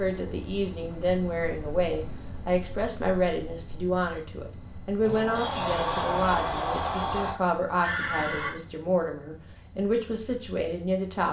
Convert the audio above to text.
That the evening then wearing away, I expressed my readiness to do honor to it, and we went off together to the lodging which Mr. Micawber occupied as Mr. Mortimer, and which was situated near the top